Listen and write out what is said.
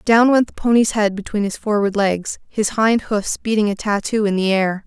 Down went the pony's head between his forward legs, his hind hoofs beating a tattoo in the air.